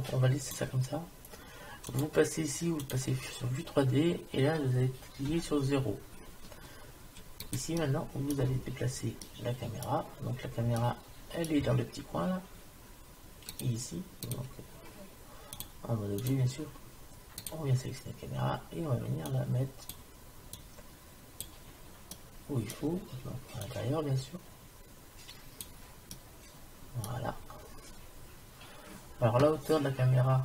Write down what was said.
On va laisser ça comme ça. Vous passez ici, vous passez sur vue 3D et là vous allez cliquer sur 0. Ici maintenant vous allez déplacer la caméra. Donc la caméra elle est dans le petit coin là. Et ici, donc en mode objet bien sûr. On vient sélectionner la caméra et on va venir la mettre où il faut, donc à l'intérieur bien sûr. Voilà. Alors la hauteur de la caméra,